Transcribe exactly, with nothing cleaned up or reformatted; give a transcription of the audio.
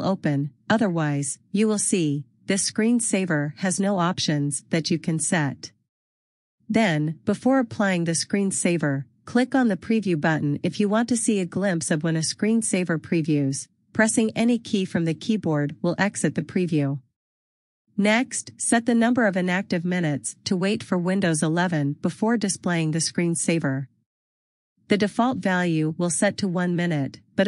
open, otherwise, you will see, this screensaver has no options that you can set. Then, before applying the screensaver, click on the preview button if you want to see a glimpse of when a screensaver previews. Pressing any key from the keyboard will exit the preview. Next, set the number of inactive minutes to wait for Windows eleven before displaying the screensaver. The default value will set to one minute, but